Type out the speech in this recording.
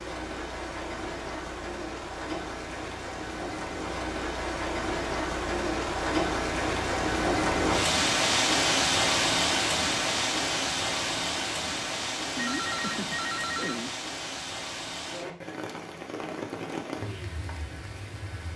(no speech)